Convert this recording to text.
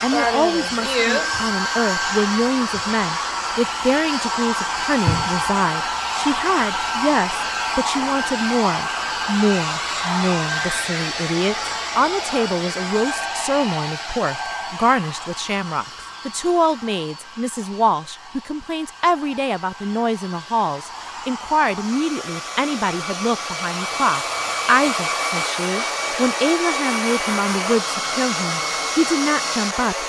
And there always must be on an earth where millions of men, with varying degrees of cunning, reside. She had, yes, but she wanted more, the silly idiot. On the table was a roast sirloin of pork, garnished with shamrocks. The two old maids, Mrs. Walsh, who complained every day about the noise in the halls, inquired immediately if anybody had looked behind the clock. Isaac, said she, when Abraham laid him on the wood to kill him, he did not jump up